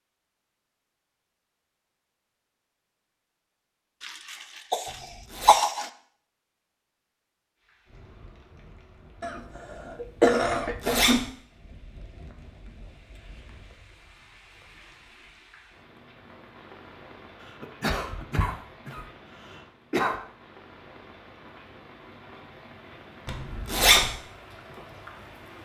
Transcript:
(no speech)